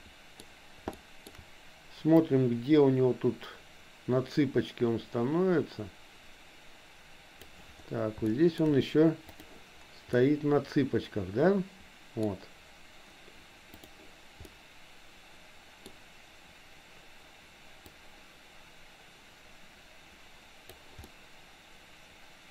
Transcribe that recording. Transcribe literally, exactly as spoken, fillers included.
Смотрим, где у него тут на цыпочке он становится. Так, вот здесь он еще стоит на цыпочках, да? Вот.